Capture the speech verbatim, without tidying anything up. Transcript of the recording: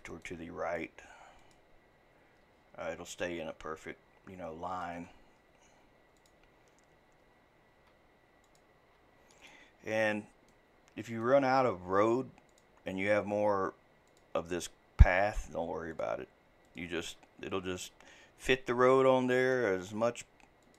or to the right. Uh, it'll stay in a perfect, you know, line. And if you run out of road and you have more of this path, don't worry about it. You just, it'll just fit the road on there as much